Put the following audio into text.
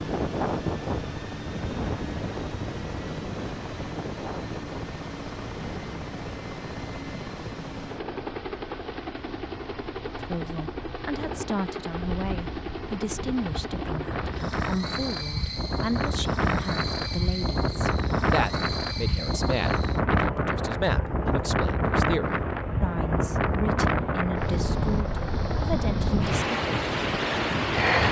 and had started on her way, the distinguished diplomat, come forward and was shaking hands with the ladies. That made Harris mad, and he produced his map and explained his theory. Lines written in a distorted, evidently despicable